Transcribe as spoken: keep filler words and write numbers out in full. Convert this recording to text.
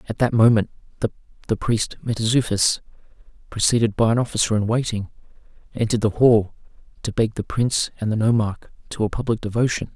At that moment, the, the priest Mentezufis, preceded by an officer in waiting, entered the hall to beg the prince and the nomarch to a public devotion.